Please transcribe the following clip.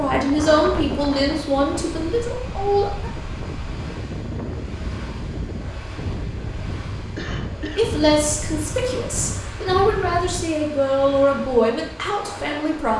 pride in his own people lives one to the little old. If less conspicuous, then I would rather see a girl or a boy without family pride.